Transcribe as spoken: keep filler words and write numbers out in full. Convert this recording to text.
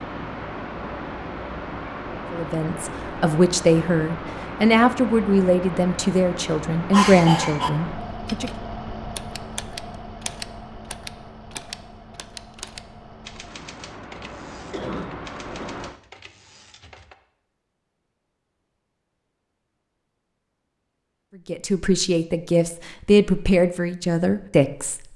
events of which they heard, and afterward related them to their children and grandchildren. Forget to appreciate the gifts they had prepared for each other. Six.